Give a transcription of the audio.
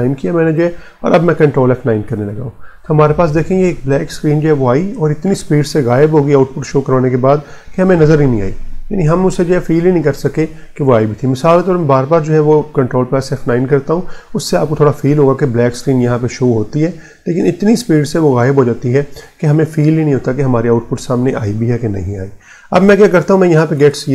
Time किया मैंने जो है, और अब मैं कंट्रोल F9 करने लगा हूँ। तो हमारे पास देखेंगे एक ब्लैक स्क्रीन जो है वो आई और इतनी स्पीड से गायब हो गई आउटपुट शो करवाने के बाद कि हमें नज़र ही नहीं आई, यानी हम उसे जो है फील ही नहीं कर सके कि वो आई भी थी। मिसाल के तौर पर बार बार जो है वो कंट्रोल प्लस F9 करता हूँ, उससे आपको थोड़ा फील होगा कि ब्लैक स्क्रीन यहाँ पे शो होती है, लेकिन इतनी स्पीड से वो गायब हो जाती है कि हमें फील ही नहीं होता कि हमारी आउटपुट सामने आई भी है कि नहीं आई। अब मैं क्या करता हूँ, मैं यहाँ पे गेट